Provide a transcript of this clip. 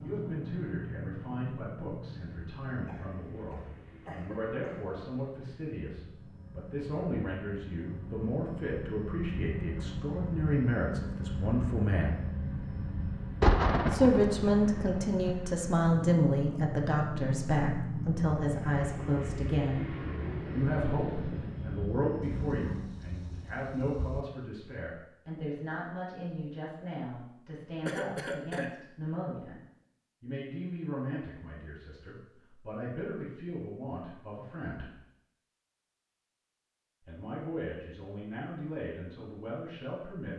You have been tutored and refined by books and retirement from the world. You are therefore somewhat fastidious, but this only renders you the more fit to appreciate the extraordinary merits of this wonderful man. Sir Richmond continued to smile dimly at the doctor's back until his eyes closed again. You have hope, and the world before you, and you have no cause for despair. And there's not much in you just now to stand up against pneumonia. You may deem me romantic, my dear sister, but I bitterly feel the want of a friend. And my voyage is only now delayed until the weather shall permit